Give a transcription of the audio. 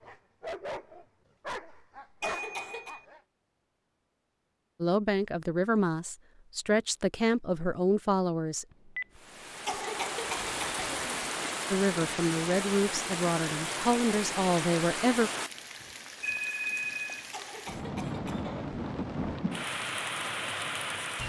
low bank of the River Maas stretched the camp of her own followers. The river from the red roofs of Rotterdam, Hollanders all they were ever.